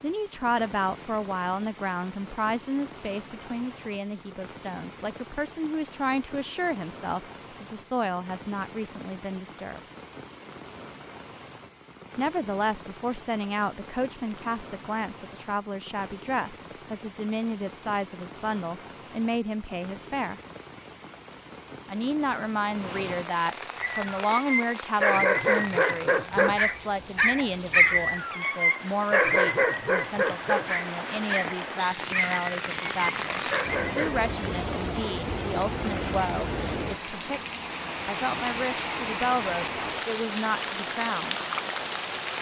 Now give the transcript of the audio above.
Then you trod about for a while on the ground comprised in the space between the tree and the heap of stones, like a person who is trying to assure himself that the soil has not recently been disturbed. Nevertheless, before setting out, the coachman cast a glance at the traveller's shabby dress, at the diminutive size of his bundle, and made him pay his fare. I need not remind the reader that, from the long and weird catalogue of human miseries, I might have selected many individual instances more replete with essential suffering than any of these vast generalities of disaster. True wretchedness, indeed, the ultimate woe, is to pick. I felt my wrist for the bell rope; it was not to be found.